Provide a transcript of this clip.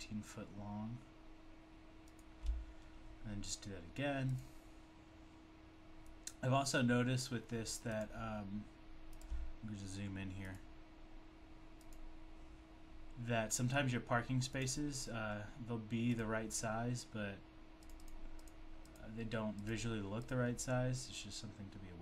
15 foot long. And just do that again. I've also noticed with this that I'm going to zoom in here, that sometimes your parking spaces they'll be the right size, but they don't visually look the right size. It's just something to be aware of.